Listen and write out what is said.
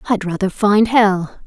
I'd rather find hell.